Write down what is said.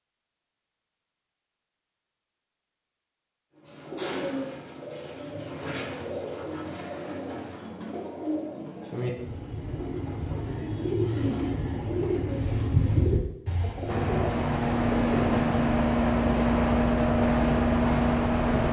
(no speech)